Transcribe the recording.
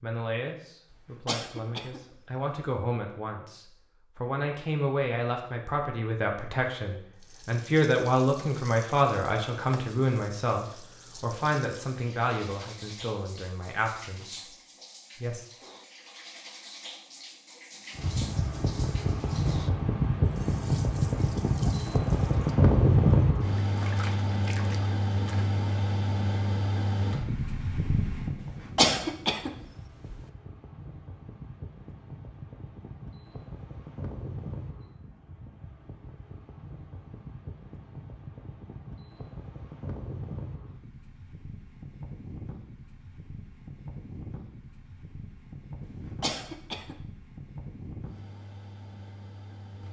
Menelaus, replied Telemachus, I want to go home at once. For when I came away, I left my property without protection, and fear that while looking for my father, I shall come to ruin myself, or find that something valuable has been stolen during my absence. Yes.